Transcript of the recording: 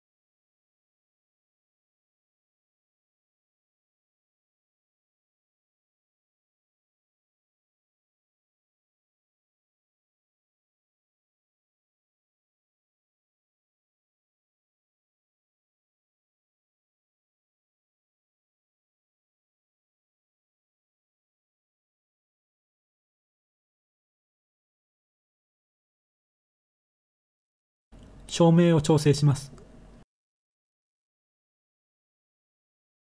照明を調整します。